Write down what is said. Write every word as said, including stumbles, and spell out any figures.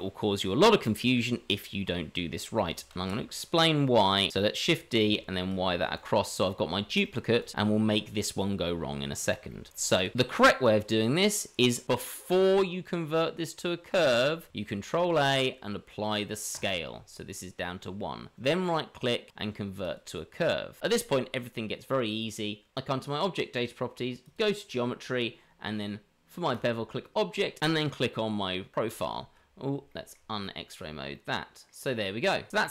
It will cause you a lot of confusion if you don't do this right. And I'm going to explain why. So let's Shift D and then Y that across. So I've got my duplicate and we'll make this one go wrong in a second. So the correct way of doing this is before you convert this to a curve, you Control A and apply the scale. So this is down to one. Then right click and convert to a curve. At this point, everything gets very easy. I come to my object data properties, go to geometry, and then for my bevel, click object, and then click on my profile. Oh, let's un-X-ray mode that. So there we go. So that's